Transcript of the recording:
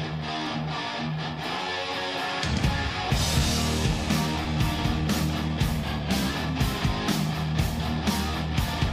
(no speech)